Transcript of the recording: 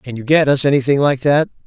Can you get us anything like that?